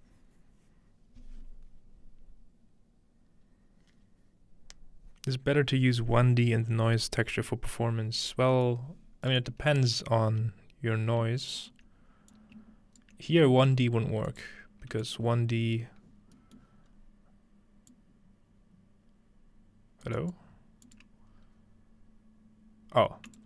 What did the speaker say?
It's better to use 1D and noise texture for performance. Well, I mean, it depends on your noise. Here 1D wouldn't work because 1D... Hello? Oh,